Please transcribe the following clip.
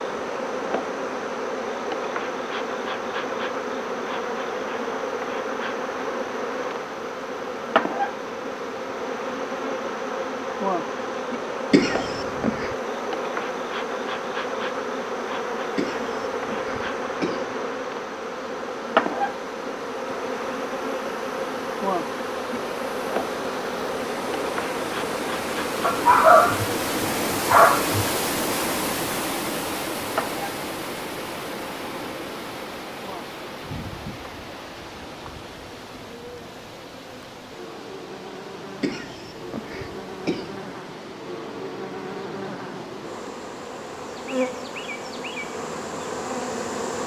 (no speech)